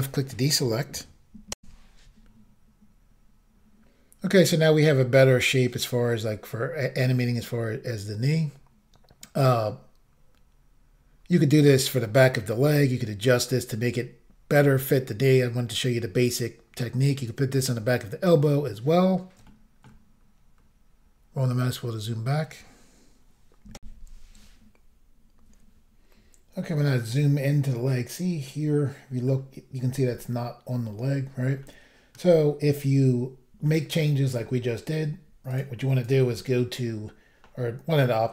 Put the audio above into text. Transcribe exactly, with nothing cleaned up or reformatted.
Click to deselect. Okay, so now we have a better shape as far as like for animating as far as the knee. Uh, you could do this for the back of the leg. You could adjust this to make it better fit the knee. I wanted to show you the basic technique. You could put this on the back of the elbow as well. Roll the mouse wheel to zoom back. Okay, when I zoom into the leg, see here, if you look, you can see that's not on the leg, right? So if you make changes like we just did, right, what you want to do is go to, or one of the